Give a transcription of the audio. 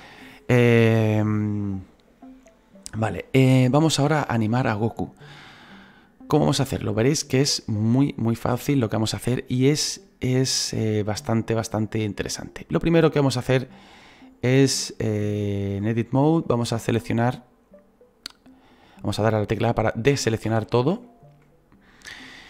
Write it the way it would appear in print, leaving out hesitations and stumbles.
Vale, vamos ahora a animar a Goku. ¿Cómo vamos a hacerlo? Veréis que es muy fácil lo que vamos a hacer y es bastante interesante. Lo primero que vamos a hacer es en Edit Mode, vamos a seleccionar, vamos a dar a la tecla para deseleccionar todo